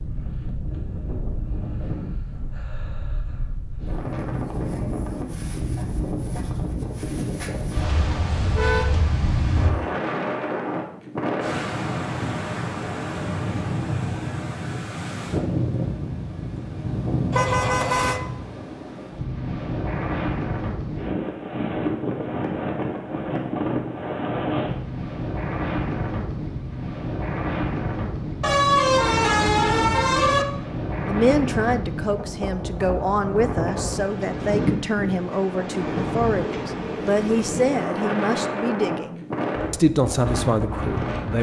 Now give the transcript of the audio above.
Men tried to coax him to go on with us so that they could turn him over to the authorities, but he said he must be digging. This did not satisfy the crew.